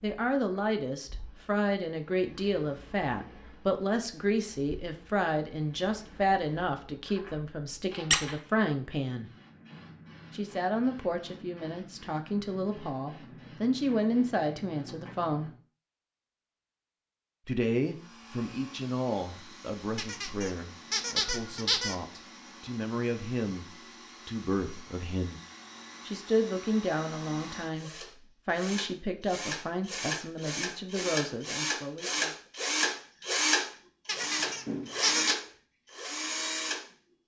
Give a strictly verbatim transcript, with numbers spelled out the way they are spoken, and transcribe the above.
They are the lightest, fried in a great deal of fat, but less greasy if fried in just fat enough to keep them from sticking to the frying pan. She sat on the porch a few minutes talking to little Paul. Then she went inside to answer the phone. Today, from each and all, a breath of prayer, a pulse of thought, to memory of him, to birth of him. She stood looking down a long time. Finally, she picked up a fine specimen of each of the roses and slowly placed it.